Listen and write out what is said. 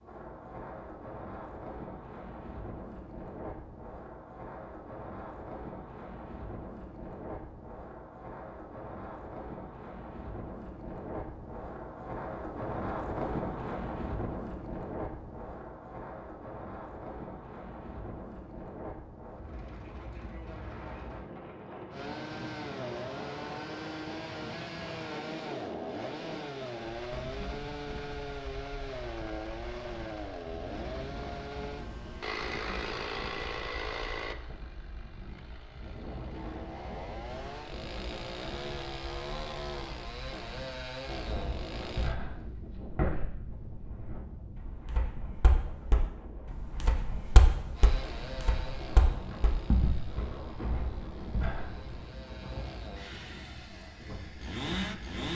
(no speech)